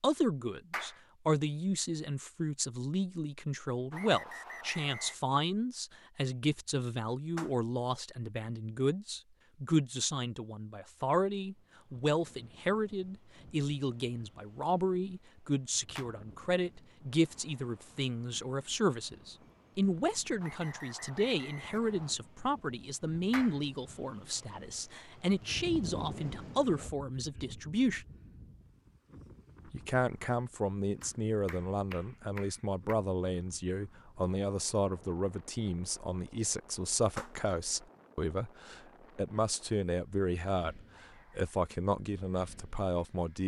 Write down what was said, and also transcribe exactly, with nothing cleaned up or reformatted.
Other goods are the uses and fruits of legally controlled wealth. Chance finds, as gifts of value or lost and abandoned goods, goods assigned to one by authority, wealth inherited, illegal gains by robbery, goods secured on credit, gifts either of things or of services. In Western countries today, inheritance of property is the main legal form of status, and it shades off into other forms of distribution. You can't come from thence nearer than London, unless my brother lands you on the other side of the River Thames on the Essex or Suffolk coast. However, it must turn out very hard if I cannot get enough to pay off my debt.